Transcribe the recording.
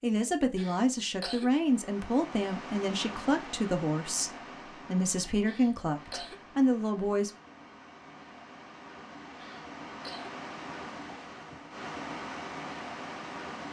Elizabeth Eliza shook the reins and pulled them, and then she clucked to the horse. And Mrs. Peterkin clucked, and the little boys